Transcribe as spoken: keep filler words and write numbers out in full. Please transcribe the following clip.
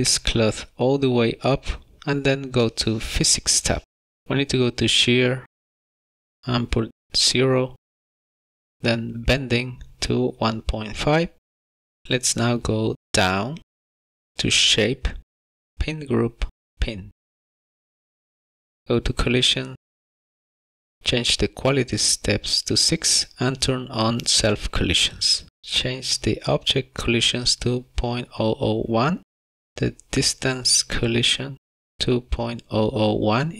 this cloth all the way up and then go to Physics tab. We need to go to Shear and put zero, then Bending to one point five. Let's now go down to Shape, Pin Group, Pin. Go to Collision, change the quality steps to six and turn on Self Collisions. Change the object collisions to zero point zero zero one, the distance collision to zero point zero zero one